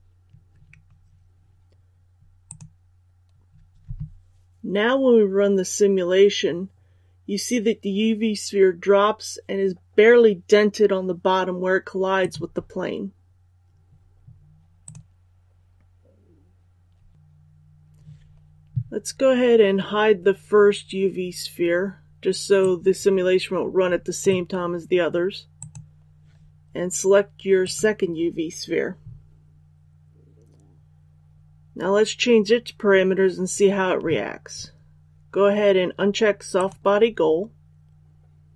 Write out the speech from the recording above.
Now when we run the simulation, you see that the UV sphere drops and is barely dented on the bottom where it collides with the plane. Let's go ahead and hide the first UV sphere, just so the simulation won't run at the same time as the others. And select your second UV sphere. Now let's change its parameters and see how it reacts. Go ahead and uncheck Soft Body Goal.